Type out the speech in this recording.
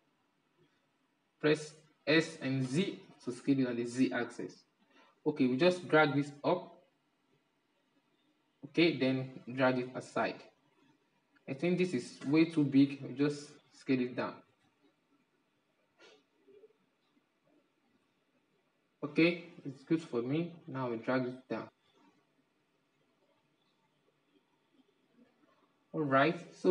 Press S and Z to scale it on the Z axis. Okay, we just drag this up. Okay, then drag it aside. I think this is way too big. We just scale it down. Okay, it's good for me. Now we drag it down. All right, so